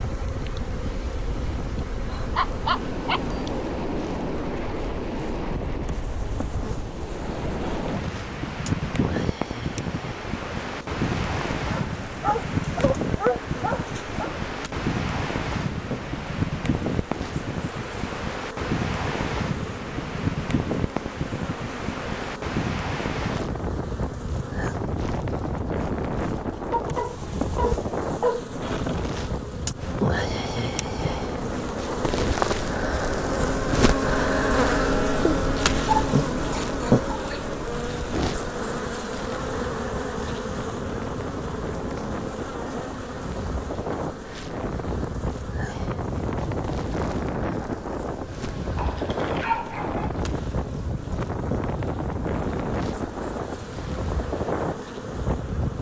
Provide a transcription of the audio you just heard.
(no speech)